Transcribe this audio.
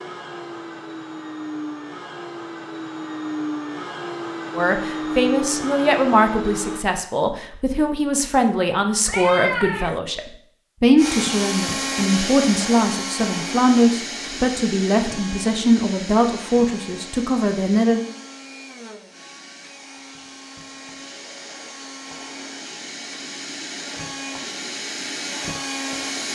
Were famous, though yet remarkably successful, with whom he was friendly on the score of good fellowship. Fain to surrender an important slice of southern Flanders, but to be left in possession of a belt of fortresses to cover their nether.